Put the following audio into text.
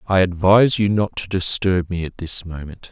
I advise you not to disturb me at this moment.